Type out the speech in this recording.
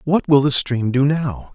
What will the stream do now?